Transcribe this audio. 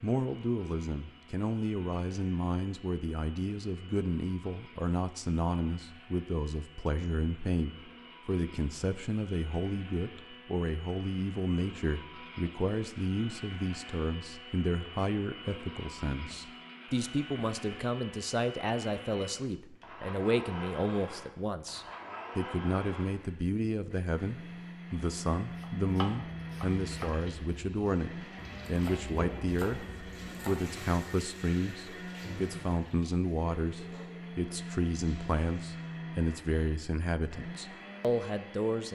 Moral dualism can only arise in minds where the ideas of good and evil are not synonymous with those of pleasure and pain, for the conception of a wholly good or a wholly evil nature requires the use of these terms in their higher ethical sense. These people must have come into sight as I fell asleep, and awakened me almost at once. They could not have made the beauty of the heaven, the sun, the moon, and the stars which adorn it, and which light the earth, with its countless streams, its fountains and waters, its trees and plants, and its various inhabitants. All had doors